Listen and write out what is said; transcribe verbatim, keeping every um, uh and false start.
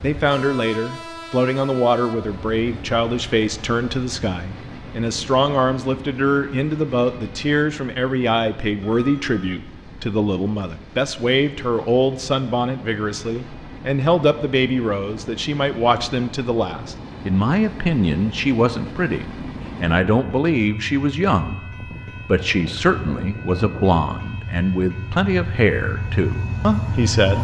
They found her later, floating on the water with her brave, childish face turned to the sky, and as strong arms lifted her into the boat, the tears from every eye paid worthy tribute to the little mother. Bess waved her old sunbonnet vigorously and held up the baby Rose that she might watch them to the last. In my opinion, she wasn't pretty, and I don't believe she was young, but she certainly was a blonde, and with plenty of hair, too. Huh, he said.